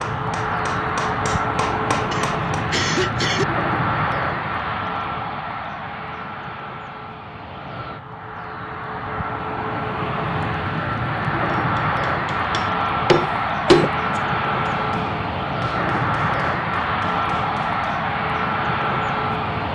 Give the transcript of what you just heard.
(no speech)